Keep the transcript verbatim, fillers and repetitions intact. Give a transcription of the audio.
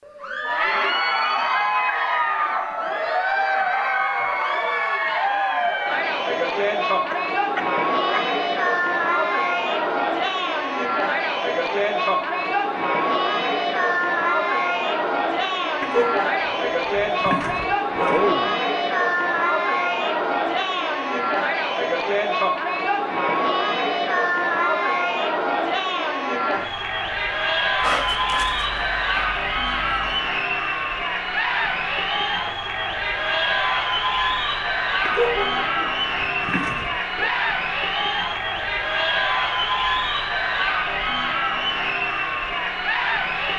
(no speech)